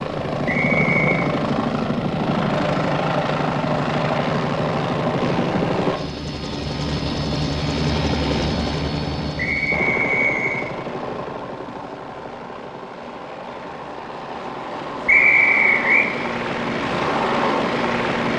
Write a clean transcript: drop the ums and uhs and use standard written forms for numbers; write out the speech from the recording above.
(no speech)